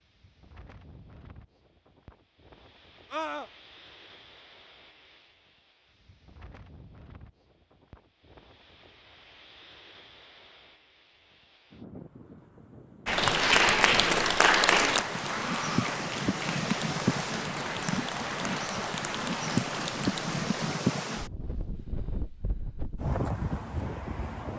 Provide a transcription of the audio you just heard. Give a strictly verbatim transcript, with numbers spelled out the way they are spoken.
Ah!